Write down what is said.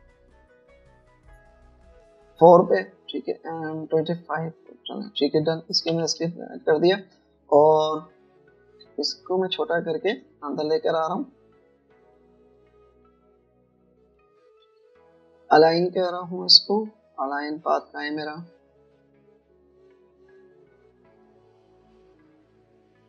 4 पे, ठीक है, एंड 25 ठीक है, डन। इसके मैं स्किप कर दिया और इसको मैं छोटा करके अंदर लेकर आ रहा हूँ, अलाइन कर रहा हूँ इसको। अलाइन पाथ का है मेरा,